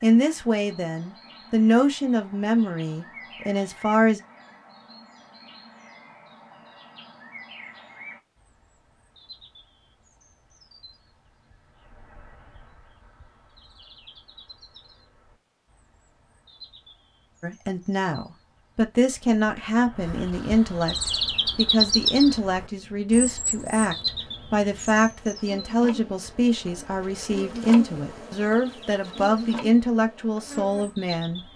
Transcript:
In this way, then, the notion of memory, in as far as and now. But this cannot happen in the intellect, because the intellect is reduced to act by the fact that the intelligible species are received into it. Observe that above the intellectual soul of man